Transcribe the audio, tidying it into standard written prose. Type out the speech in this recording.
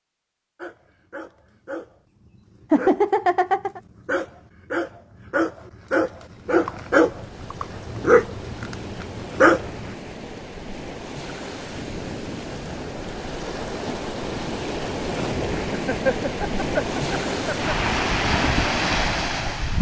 (no speech)